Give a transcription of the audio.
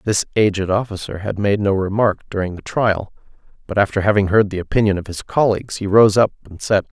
This aged officer had made no remark during the trial, but after having heard the opinion of his colleagues, he rose up and said,